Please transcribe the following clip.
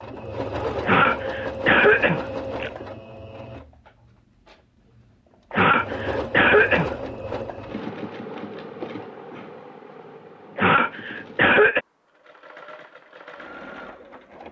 (no speech)